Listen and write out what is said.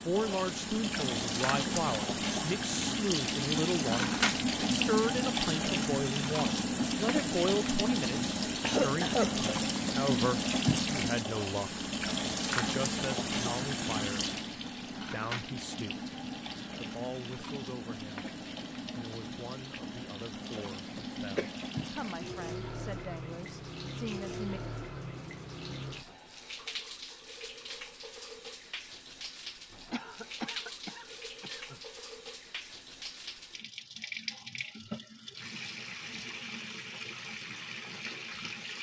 4 large spoonfuls of rye flour, mixed smooth in a little water, stirred in a pint of boiling water. Let it boil 20 minutes, stirring frequently. However, he had no luck, for just as Nolly fired, down he stooped. The ball whistled over him, and it was one of the other 4 that fell. "Come, my friend," said Danglars, seeing that he made